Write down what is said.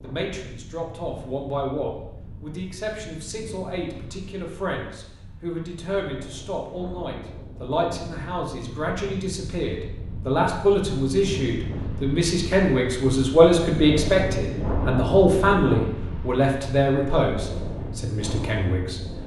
The matrons dropped off one by one, with the exception of 6 or 8 particular friends who were determined to stop all night. The lights in the houses gradually disappeared. The last bulletin was issued that Mrs. Kenwigs was as well as could be expected, and the whole family were left to their repose, said Mr. Kenwigs.